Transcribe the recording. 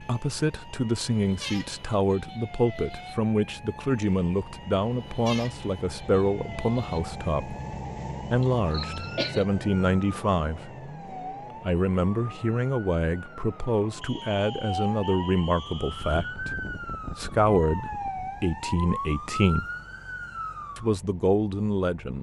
Opposite to the singing seats towered the pulpit, from which the clergyman looked down upon us like a sparrow upon the housetop. Enlarged, 1795. I remember hearing a wag propose to add as another remarkable fact, scoured 1818. It was the golden legend.